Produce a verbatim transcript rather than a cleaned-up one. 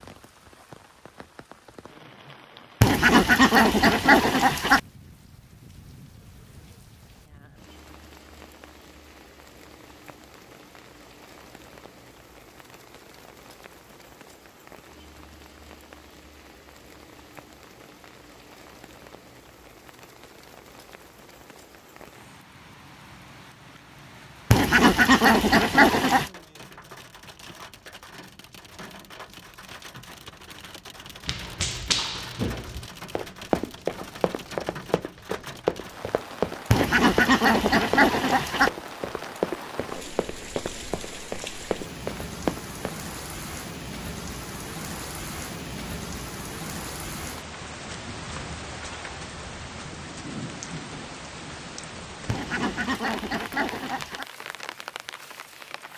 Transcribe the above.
(no speech)